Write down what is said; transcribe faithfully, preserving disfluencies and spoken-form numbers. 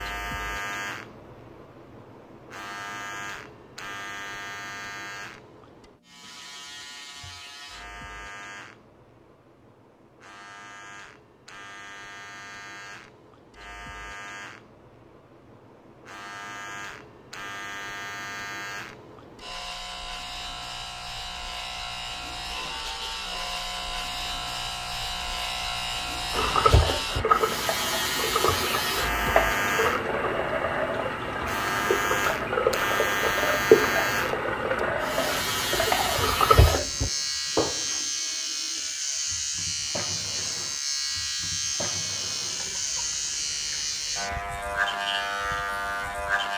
(no speech)